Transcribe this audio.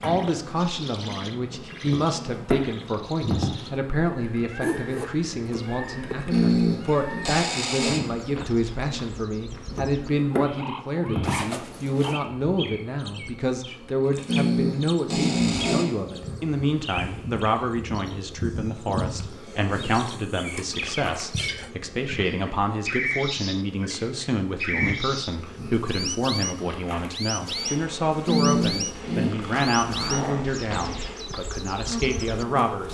All this caution of mine, which he must have taken for coyness, had apparently the effect of increasing his wanton appetite. For that is the name I give to his passion for me. Had it been what he declared it to be, you would not know of it now, because there would have been no occasion to tell you of it. In the meantime, the robber rejoined his troop in the forest, and recounted to them his success, expatiating upon his good fortune in meeting so soon with the only person who could inform him of what he wanted to know. Gunnar saw the door open, then he ran out and threw Gunnar down, but could not escape the other robbers.